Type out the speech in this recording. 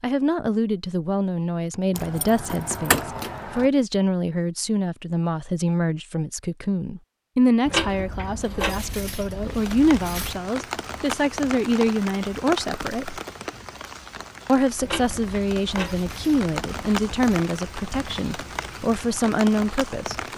I have not alluded to the well-known noise made by the Death's Head Sphinx, for it is generally heard soon after the moth has emerged from its cocoon. In the next higher class of the gastropoda, or univalve shells, the sexes are either united or separate, or have successive variations been accumulated and determined as a protection, or for some unknown purpose,